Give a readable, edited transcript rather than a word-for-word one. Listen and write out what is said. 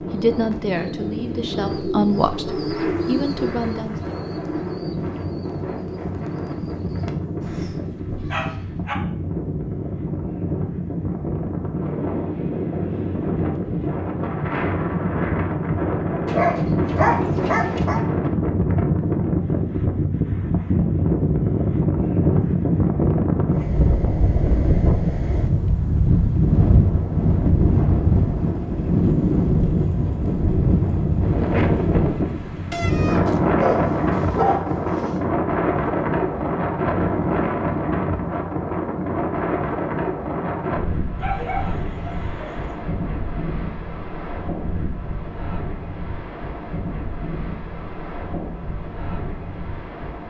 He did not dare to leave the shelf unwatched, even to run downstairs.